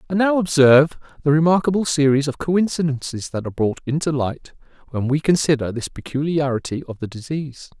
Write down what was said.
And now observe the remarkable series of coincidences that are brought into light when we consider this peculiarity of the disease.